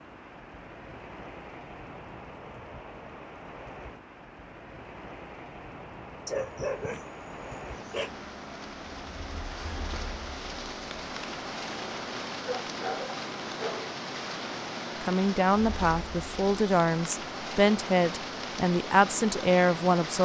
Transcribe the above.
Coming down the path with folded arms, bent head, and the absent air of one absorbed